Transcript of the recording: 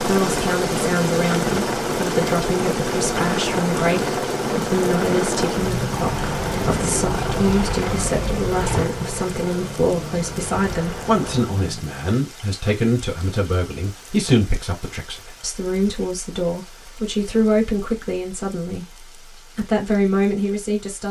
Miles counted the sounds around him, heard the dropping of the crisp ash from the grate, of the monotonous ticking of the clock, of the soft, almost imperceptible rustle of something on the floor close beside them. Once an honest man has taken to amateur burgling, he soon picks up the tricks of it. It's the room towards the door, which he threw open quickly and suddenly. At that very moment he received a